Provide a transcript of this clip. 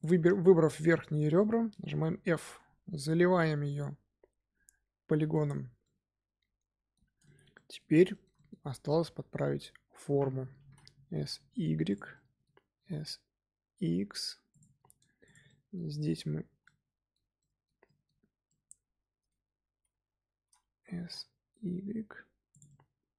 Выбрав верхние ребра, нажимаем F, заливаем ее полигоном. Теперь осталось подправить форму. SY, SX. Здесь мы SY.